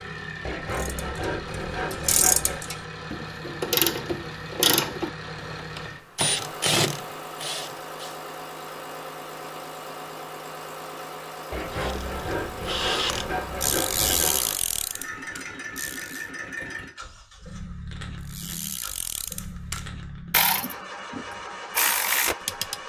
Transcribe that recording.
(no speech)